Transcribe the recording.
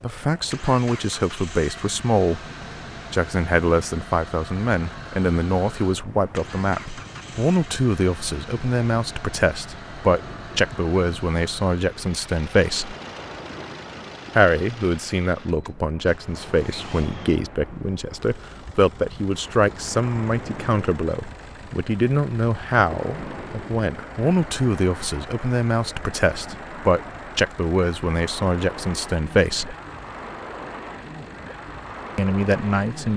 The facts upon which his hopes were based were small. Jackson had less than 5,000 men, and in the north he was wiped off the map. One or two of the officers opened their mouths to protest, but checked their words when they saw Jackson's stern face. Harry, who had seen that look upon Jackson's face when he gazed back at Winchester, felt that he would strike some mighty counterblow, but he did not know how or when. One or two of the officers opened their mouths to protest, but checked their words when they saw Jackson's stern face. Enemy that night